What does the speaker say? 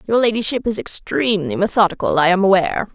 Your ladyship is extremely methodical, I am aware.